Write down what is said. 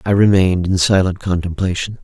I remained in silent contemplation.